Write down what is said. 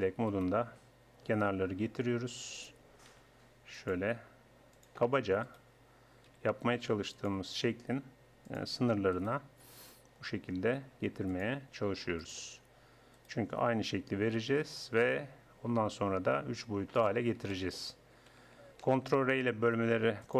modunda kenarları getiriyoruz. Şöyle kabaca yapmaya çalıştığımız şeklin sınırlarına bu şekilde getirmeye çalışıyoruz. Çünkü aynı şekli vereceğiz ve ondan sonra da 3 boyutlu hale getireceğiz. Ctrl R ile bölmeleri